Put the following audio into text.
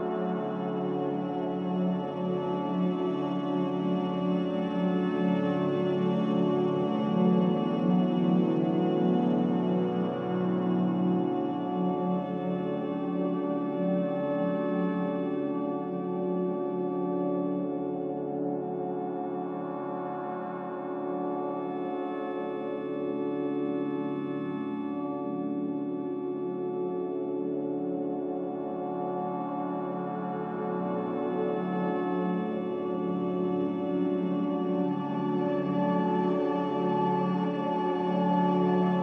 (no speech)